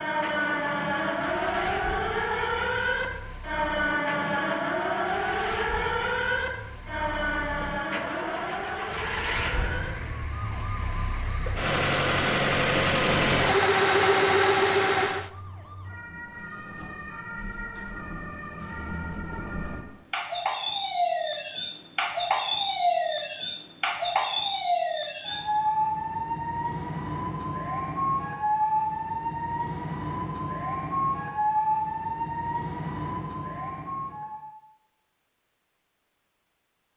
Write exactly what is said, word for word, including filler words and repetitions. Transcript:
(no speech)